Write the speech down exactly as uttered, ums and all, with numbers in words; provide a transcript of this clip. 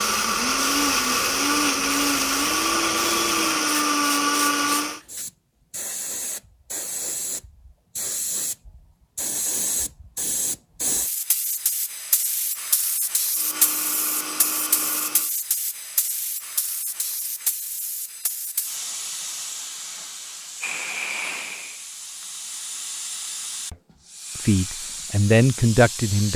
feet, and then conducted him